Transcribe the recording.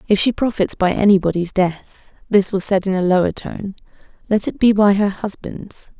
If she profits by anybody's death, this was said in a lower tone, let it be by her husband's.